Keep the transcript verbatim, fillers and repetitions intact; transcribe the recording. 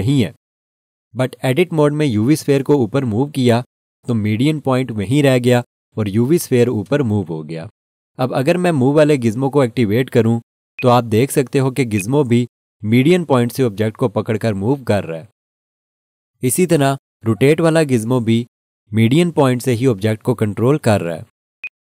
नहीं है। But edit mode में यूवी स्फीयर को ऊपर मूव किया तो मीडियन पॉइंट वहीं रह गया और यूवी स्फीयर ऊपर मूव हो गया। अब अगर मैं मूव वाले गिज्मो को एक्टिवेट करूं तो आप देख सकते हो कि गिज्मो भी मीडियन पॉइंट से ऑब्जेक्ट को पकड़कर मूव कर रहा है। इसी तरह रोटेट वाला गिज्मो भी मीडियन पॉइंट से ही ऑब्जेक्ट को कंट्रोल कर रहा है।